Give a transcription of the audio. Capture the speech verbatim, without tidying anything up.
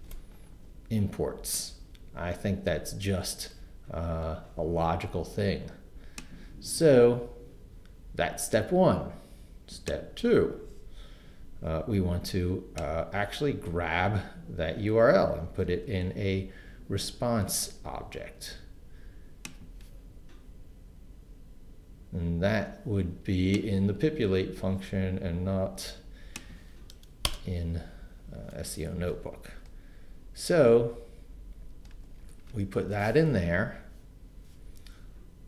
imports. I think that's just uh, a logical thing. So that's step one. Step two, uh, we want to uh, actually grab that U R L and put it in a response object. And that would be in the Pipulate function and not in uh, S E O Notebook. So we put that in there.